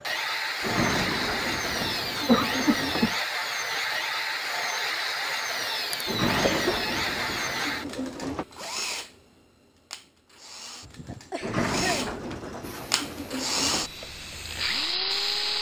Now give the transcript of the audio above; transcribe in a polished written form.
(no speech)